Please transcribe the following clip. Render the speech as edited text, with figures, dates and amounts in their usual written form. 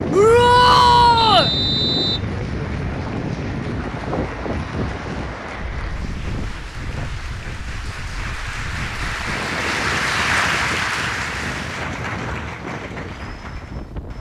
(no speech)